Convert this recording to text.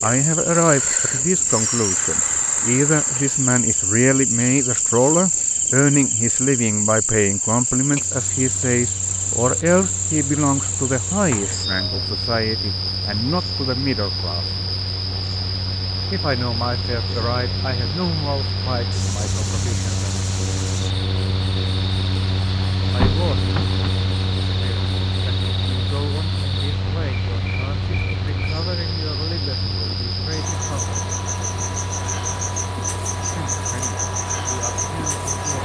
I have arrived at this conclusion. Either this man is really May the Stroller, earning his living by paying compliments as he says, or else he belongs to the highest rank of society and not to the middle class. If I know myself aright, I have no more fight my composition. I was go on in this way, your chances of recovering your liberty will be greatly possible.